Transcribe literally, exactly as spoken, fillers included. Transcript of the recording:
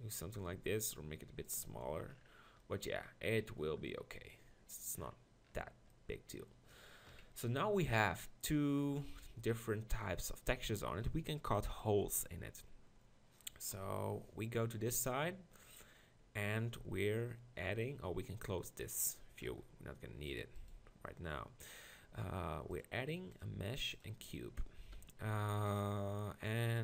do something like this or make it a bit smaller. But yeah, it will be okay. It's not that big deal. So now we have two different types of textures on it. We can cut holes in it. So we go to this side and we're adding, oh, we can close this view. We're not gonna need it right now. Uh, we're adding a mesh and cube. Uh, and